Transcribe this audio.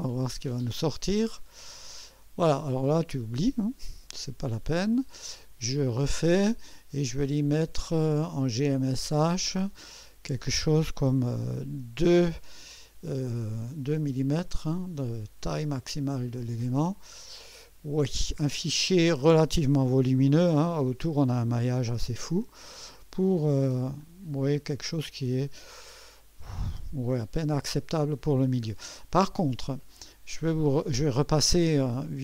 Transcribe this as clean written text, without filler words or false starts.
On va voir ce qui va nous sortir. Voilà, alors là tu oublies, hein, c'est pas la peine. Je refais et je vais lui mettre en GMSH quelque chose comme 2 mm hein, de taille maximale de l'élément. Oui, un fichier relativement volumineux, hein, autour on a un maillage assez fou, pour quelque chose qui est à peine acceptable pour le milieu. Par contre, je vais repasser